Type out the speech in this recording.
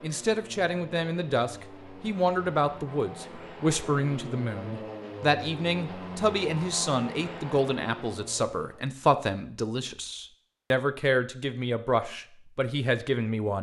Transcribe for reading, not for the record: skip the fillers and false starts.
Instead of chatting with them in the dusk, he wandered about the woods, whispering to the moon. That evening, Tubby and his son ate the golden apples at supper and thought them delicious. He never cared to give me a brush, but he has given me one.